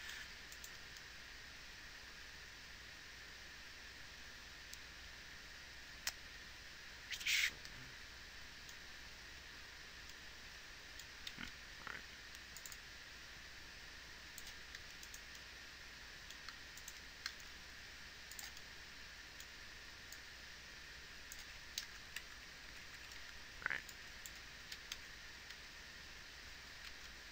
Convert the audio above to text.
(no speech)